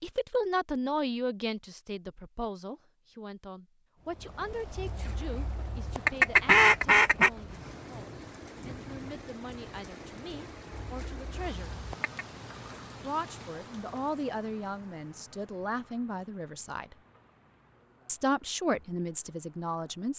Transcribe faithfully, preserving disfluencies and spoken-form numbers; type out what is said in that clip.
"If it will not annoy you again to state the proposal," he went on, "what you undertake to do is to pay the annual tax upon the default, and to remit the money either to me or to the treasury." Rochfort and all the other young men stood laughing by the riverside. He stopped short in the midst of his acknowledgments